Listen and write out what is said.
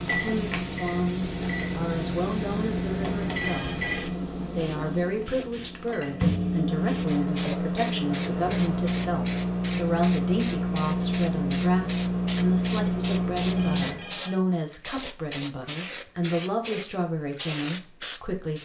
These swans are as well known as the river itself. They are very privileged birds and directly under the protection of the government itself. Around the dainty cloth spread on the grass and the slices of bread and butter, known as cup bread and butter, and the lovely strawberry jam, quickly